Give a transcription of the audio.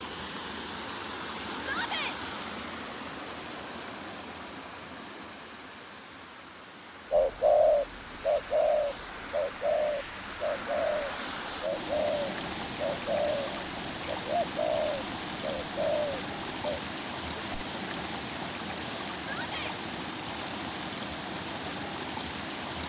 (no speech)